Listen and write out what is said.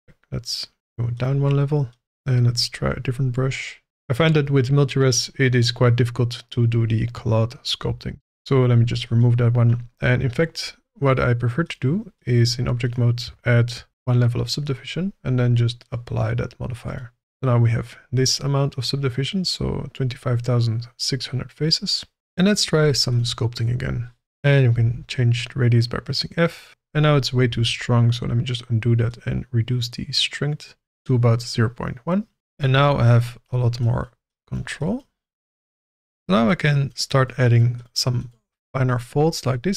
Let's go down one level and let's try a different brush. I find that with multi-res, it is quite difficult to do the cloud sculpting. So let me just remove that one. And in fact, what I prefer to do is in object mode, add one level of subdivision and then just apply that modifier. So now we have this amount of subdivision, so 25,600 faces. And let's try some sculpting again. And you can change the radius by pressing F. And now it's way too strong, so let me just undo that and reduce the strength to about 0.1. And now I have a lot more control. Now I can start adding some finer folds like this.